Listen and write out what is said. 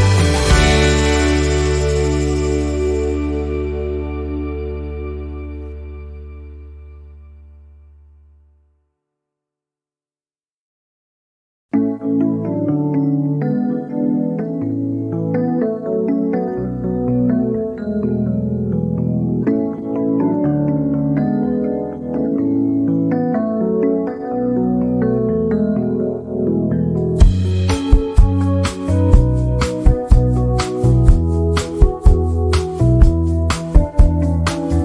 (no speech)